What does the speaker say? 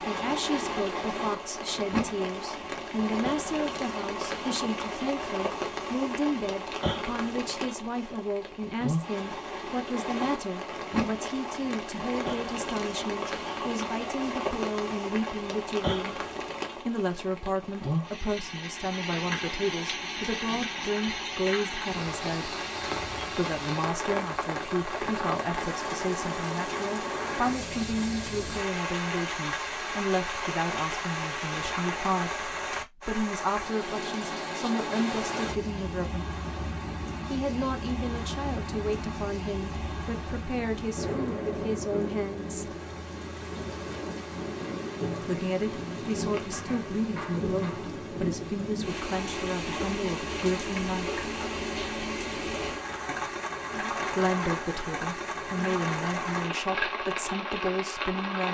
And as she spoke, the fox shed tears, and the master of the house, wishing to thank her, moved in bed, upon which his wife awoke and asked him what was the matter, but he too, to her great astonishment, was biting the pillow and weeping bitterly. In the latter apartment, a person was standing by one of the tables, with a broad brimmed glazed hat on his head. So that the master, after a few futile efforts to say something natural, found it convenient to recall another engagement, and left without asking any permission required. But in his after reflections, somewhat unguessed a feeling of regret. He had not even a child to wait upon him, but prepared his food with his own hands. Looking at it, he saw it was still bleeding from the blow, but his fingers were clenched around the handle of a glittering knife. He leaned over the table and made an imaginary shot that sent the ball spinning round